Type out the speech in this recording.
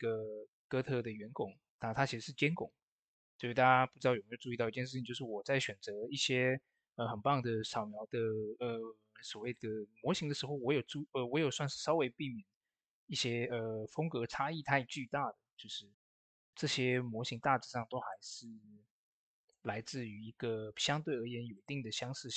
个哥特的圆拱，那它其实是尖拱。就是大家不知道有没有注意到一件事情，就是我在选择一些很棒的扫描的所谓的模型的时候，我有算是稍微避免一些风格差异太巨大的，就是这些模型大致上都还是来自于一个相对而言有一定的相似性。